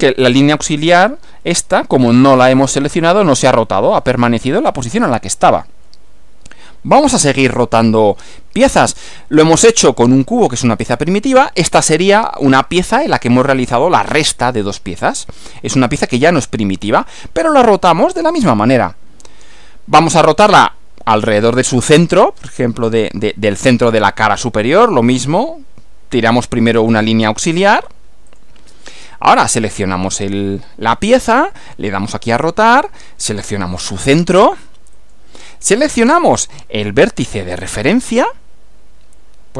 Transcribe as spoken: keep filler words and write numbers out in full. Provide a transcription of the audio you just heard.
que la línea auxiliar, esta, como no la hemos seleccionado, no se ha rotado, ha permanecido en la posición en la que estaba. Vamos a seguir rotando piezas. Lo hemos hecho con un cubo, que es una pieza primitiva. Esta sería una pieza en la que hemos realizado la resta de dos piezas. Es una pieza que ya no es primitiva, pero la rotamos de la misma manera. Vamos a rotarla alrededor de su centro, por ejemplo, de, de, del centro de la cara superior, lo mismo. Tiramos primero una línea auxiliar. Ahora seleccionamos el, la pieza, le damos aquí a rotar, seleccionamos su centro. Seleccionamos el vértice de referencia,